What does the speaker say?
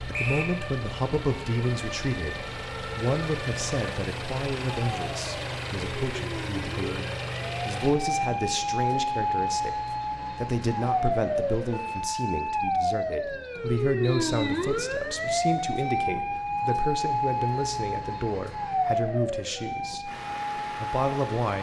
At the moment when the hubbub of demons retreated, one would have said that a crying of angels was approaching through the gloom. His voices had this strange characteristic, that they did not prevent the building from seeming to be deserted, but he heard no sound of footsteps, which seemed to indicate that the person who had been listening at the door had removed his shoes. A bottle of wine